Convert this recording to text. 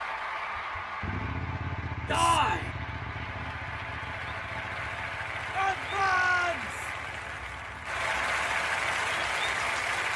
Die! Advance!